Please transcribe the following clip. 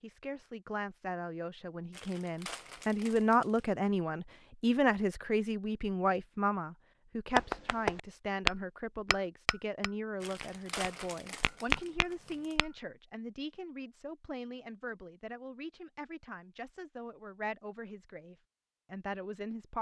He scarcely glanced at Alyosha when he came in, and he would not look at anyone, even at his crazy weeping wife, Mama, who kept trying to stand on her crippled legs to get a nearer look at her dead boy. One can hear the singing in church, and the deacon reads so plainly and verbally that it will reach him every time, just as though it were read over his grave, and that it was in his pocket.